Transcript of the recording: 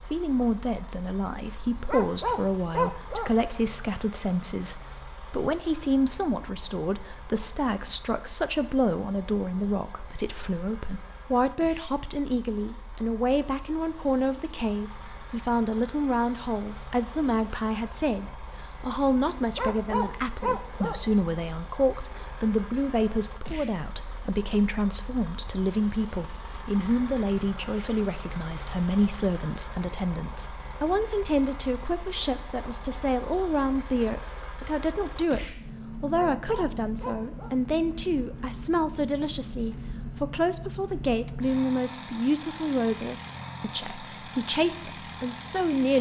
Feeling more dead than alive, he paused for a while to collect his scattered senses, but when he seemed somewhat restored, the stag struck such a blow on a door in the rock that it flew open. Whitebird hopped in eagerly, and away back in one corner of the cave he found a little round hole, as the magpie had said, a hole not much bigger than an apple. No sooner were they uncorked than the blue vapours poured out and became transformed to living people, in whom the lady joyfully recognized her many servants and attendants. I once intended to equip a ship that was to sail all round the earth, but I did not do it, although I could have done so, and then too I smell so deliciously, for close before the gate bloomed the most beautiful roses. He chased and so nearly